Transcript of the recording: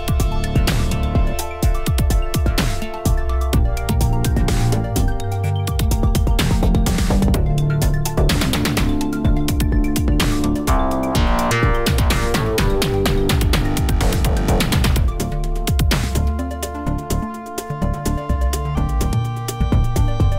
(no speech)